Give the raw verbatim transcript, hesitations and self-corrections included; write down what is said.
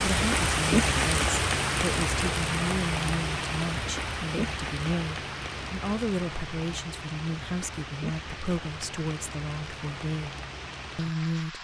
But if that was not the case, it was taking nearly a year to March, and they had to be married, and all the little preparations for their new housekeeping marked the progress towards the longed-for day. They neared